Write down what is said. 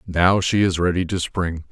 Now she is ready to spring.